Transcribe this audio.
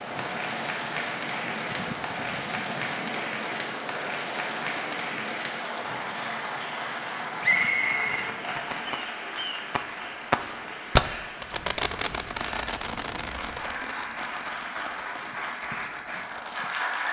(no speech)